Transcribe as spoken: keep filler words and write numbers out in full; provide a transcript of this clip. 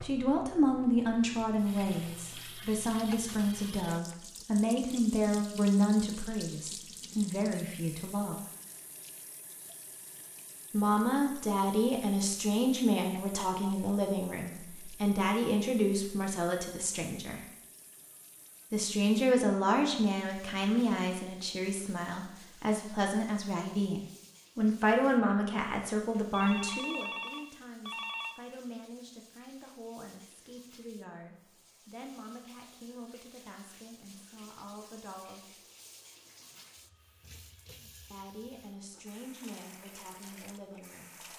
She dwelt among the untrodden ways, beside the springs of Dove, a maid whom there were none to praise, and very few to love. Mama, Daddy, and a strange man were talking in the living room, and Daddy introduced Marcella to the stranger. The stranger was a large man with kindly eyes and a cheery smile, as pleasant as Raggedy Ann. When Fido and Mama Cat had circled the barn two or three times, Fido managed to find the hole and escape to the yard. Then Mama Cat came over to the basket and saw all the dolls. Daddy and a strange man were talking in the living room,